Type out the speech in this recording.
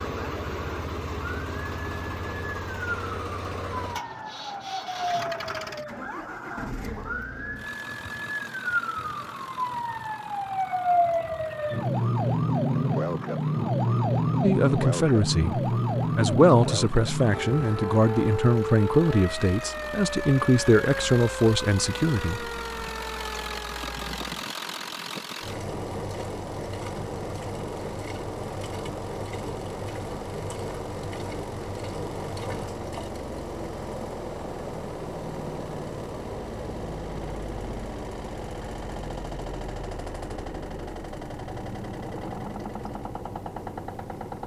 Of a confederacy, as well to suppress faction and to guard the internal tranquility of states as to increase their external force and security.